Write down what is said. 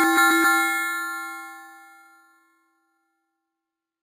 (no speech)